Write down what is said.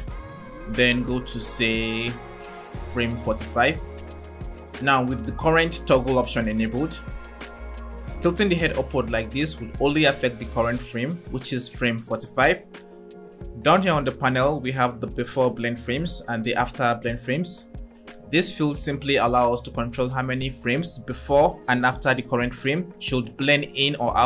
then go to say frame 45. Now with the current toggle option enabled, tilting the head upward like this will only affect the current frame, which is frame 45. Down here on the panel, we have the before blend frames and the after blend frames. This field simply allows us to control how many frames before and after the current frame should blend in or out